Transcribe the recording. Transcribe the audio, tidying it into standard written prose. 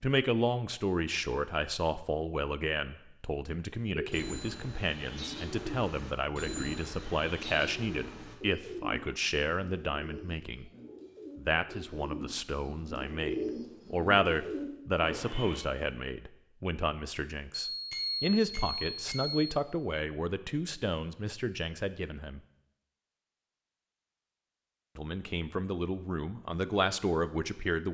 To make a long story short, I saw Falwell again, told him to communicate with his companions, and to tell them that I would agree to supply the cash needed, if I could share in the diamond making. That is one of the stones I made, or rather, that I supposed I had made, went on Mr. Jenks. In his pocket, snugly tucked away, were the 2 stones Mr. Jenks had given him. The gentleman came from the little room, on the glass door of which appeared the